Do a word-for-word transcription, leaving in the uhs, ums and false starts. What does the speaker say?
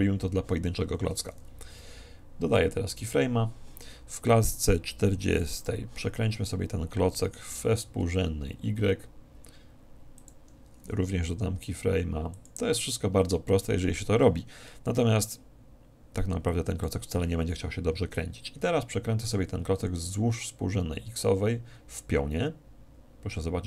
robimy to dla pojedynczego klocka. Dodaję teraz keyframe'a. W klatce czterdziestej przekręćmy sobie ten klocek we współrzędnej Y. Również dodam keyframe'a. To jest wszystko bardzo proste, jeżeli się to robi. Natomiast tak naprawdę ten klocek wcale nie będzie chciał się dobrze kręcić. I teraz przekręcę sobie ten klocek wzdłuż współrzędnej X-owej w pionie. Proszę zobaczyć,